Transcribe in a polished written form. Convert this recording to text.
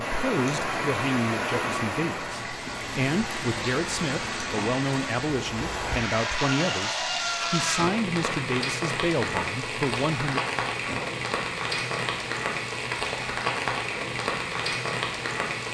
opposed the hanging of Jefferson Davis, and with Gerrit Smith, a well-known abolitionist, and about 20 others, he signed Mr. Davis's bail bond for $100.